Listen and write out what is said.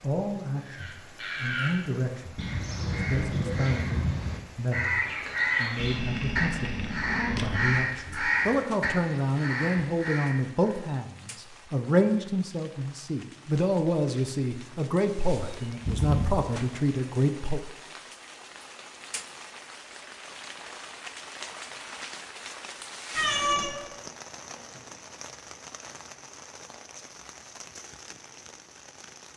All action in any direction is profoundly better and made comprehensible by reaction. Dólokhov turned around and again, holding on with both hands, arranged himself in his seat. Vidal was, you see, a great poet, and it was not proper to treat a great poet.